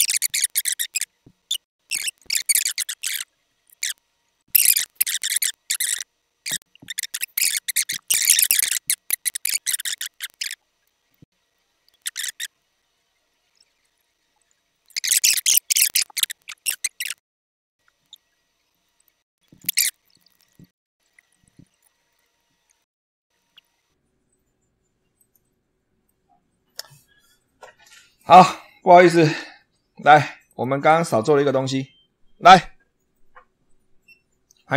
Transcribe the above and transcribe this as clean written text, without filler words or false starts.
好，不好意思，来，我们刚刚少做了一个东西，来。